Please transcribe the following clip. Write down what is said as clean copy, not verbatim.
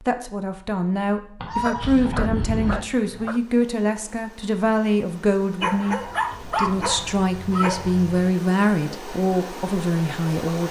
That's what I've done. Now, if I prove that I'm telling the truth, will you go to Alaska, to the Valley of Gold with me? Did not strike me as being very varied or of a very high order.